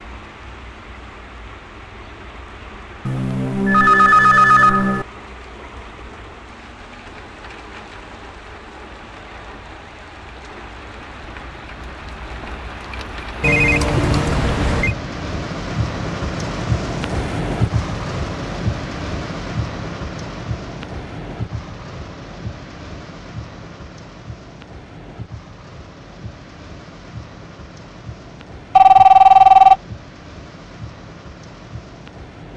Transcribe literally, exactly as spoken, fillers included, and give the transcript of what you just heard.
(no speech)